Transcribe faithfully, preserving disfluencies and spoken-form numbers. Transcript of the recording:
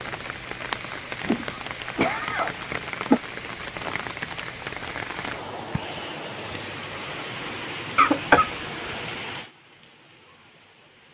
(no speech)